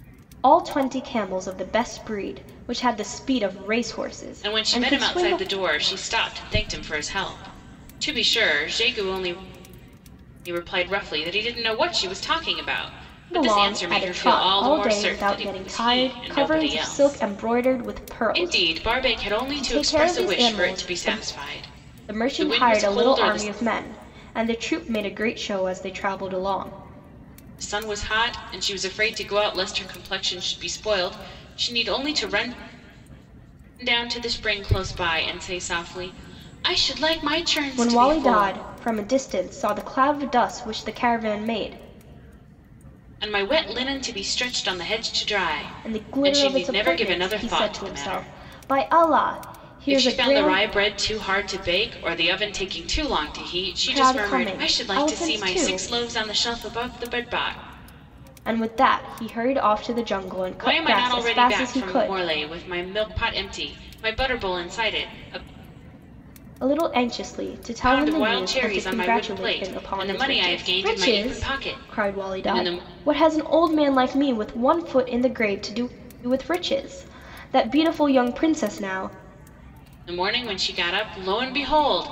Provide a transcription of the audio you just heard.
All 20 camels of the best breed, which had the speed of racehorses. And when she met him outside the door, she stopped and thanked him for his help. To be sure, he replied roughly that he didn't know what she was talking about. But this answer made her feel all the more certain that it was he and nobody else. Silk embroidered with pearls. Indeed, Barbaik had only to express a wish for it to be satisfied. The merchant hired a little army of men, and the troop made a great show as they traveled along. The sun was hot, and she was afraid to go out lest her complexion should be spoiled. She need only to run down to the spring close by and say softly, "I should like my churns to be full." When Wali Dad, from a distance, saw the cloud of dust which the caravan made, and my wet linen to be stretched on the hedge to dry, and the glitter of its appointments, he said to himself, "By Allah, here's a grand..." If she found the rye bread too hard to bake, or the oven taking too long to heat, she just murmured, "I should like to see my 6 loaves on the shelf above the bread box." And with that, he hurried off to the jungle and cut grass as fast as he could. Why am I not already back from Morlaix with my milk pot empty, my butter bowl inside it, a little anxiously, to tell him the news and to congratulate him upon his riches. "Riches!" cried Wali Dad. "What has an old man like me with 1 foot in the grave to do with riches? That beautiful young princess now..." The morning when she got up, lo and behold,